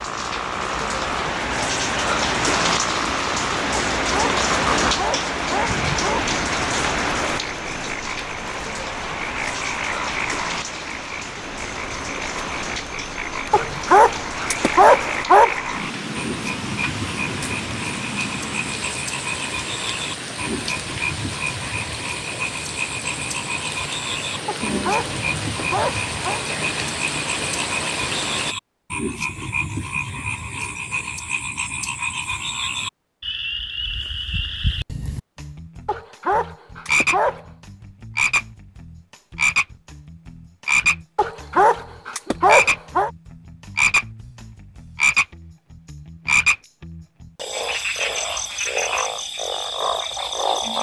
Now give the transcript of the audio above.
(no speech)